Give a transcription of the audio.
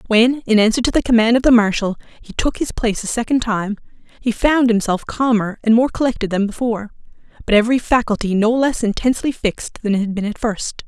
When, in answer to the command of the marshal, he took his place a second time, he found himself calmer and more collected than before, but every faculty no less intensely fixed than it had been at first.